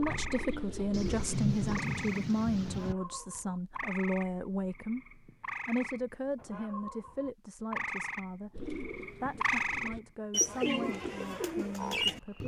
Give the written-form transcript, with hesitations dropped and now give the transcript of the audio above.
much difficulty in adjusting his attitude of mind towards the son of a lawyer at Wakem, and it had occurred to him that if Philip disliked his father, that fact might go some way toward clearing up his perplexity.